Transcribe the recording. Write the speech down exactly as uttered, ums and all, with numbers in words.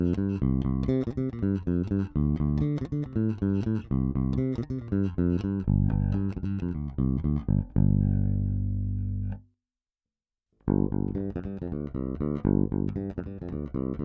(no speech)